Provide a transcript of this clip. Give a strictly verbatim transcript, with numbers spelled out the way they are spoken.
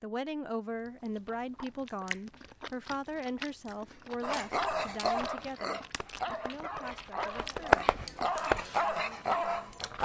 The wedding over and the bride people gone, her father and herself were left to dine together, with no prospect of a third to share the long evening.